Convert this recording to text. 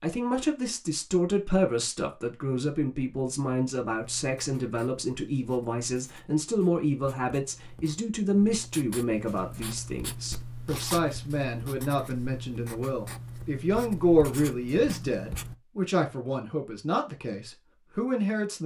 I think much of this distorted perverse stuff that grows up in people's minds about sex and develops into evil vices and still more evil habits is due to the mystery we make about these things. Precise man who had not been mentioned in the will. If young Gore really is dead, which I for one hope is not the case, who inherits the